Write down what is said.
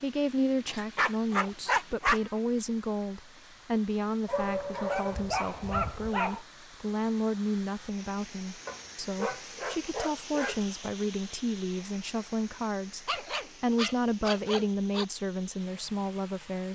He gave neither check nor notes, but paid always in gold, and beyond the fact that he called himself Mark Berwin, the landlord knew nothing about him, so she could tell fortunes by reading tea leaves and shuffling cards, and was not above aiding the maidservants in their small love affairs.